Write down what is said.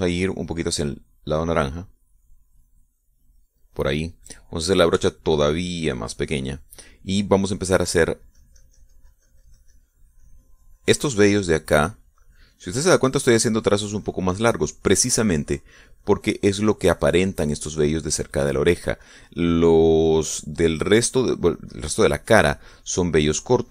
a ir un poquito hacia el lado naranja. Por ahí. Vamos a hacer la brocha todavía más pequeña. Y vamos a empezar a hacer estos vellos de acá. Si usted se da cuenta, estoy haciendo trazos un poco más largos, precisamente porque es lo que aparentan estos vellos de cerca de la oreja. Los del resto de la cara son vellos cortos.